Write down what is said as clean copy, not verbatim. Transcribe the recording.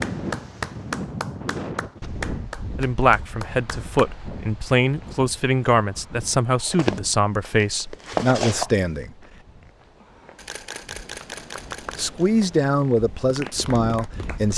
In black from head to foot, in plain, close-fitting garments that somehow suited the somber face. Notwithstanding. Squeezed down with a pleasant smile and